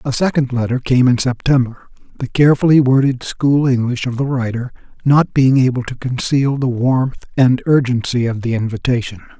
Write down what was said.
A second letter came in September, the carefully worded school English of the writer not being able to conceal the warmth and urgency of the invitation.